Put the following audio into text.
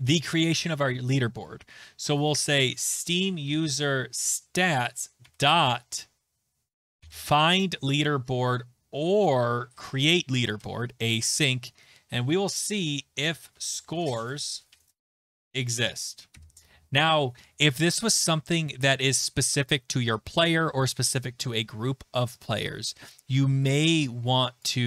the creation of our leaderboard. So we'll say Steam user stats dot find leaderboard or create leaderboard async, and we will see if scores exist. Now, if this was something that is specific to your player or specific to a group of players, you may want to